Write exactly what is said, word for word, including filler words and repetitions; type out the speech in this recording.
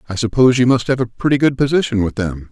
I suppose you must have a pretty good position with them.